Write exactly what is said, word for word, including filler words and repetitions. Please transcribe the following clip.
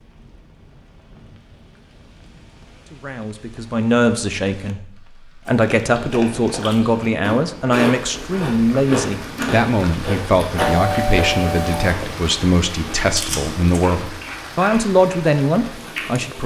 Roused because my nerves are shaken, and I get up at all sorts of ungodly hours, and I am extremely lazy. At that moment, he felt that the occupation of a detective was the most detestable in the world. If I am to lodge with anyone, I should